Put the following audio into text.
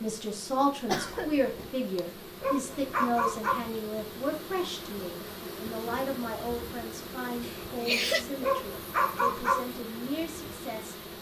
Mr. Saltram's queer figure, his thick nose and hanging lip were fresh to me. In the light of my old friend's fine, cold symmetry, they presented near success